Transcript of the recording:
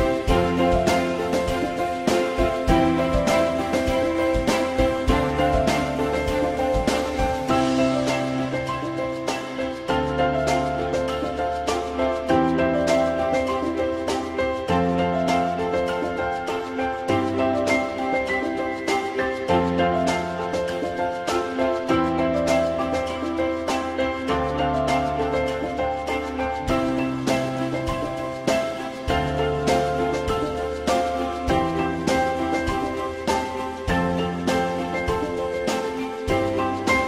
(no speech)